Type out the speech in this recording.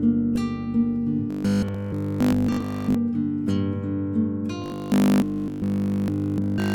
(no speech)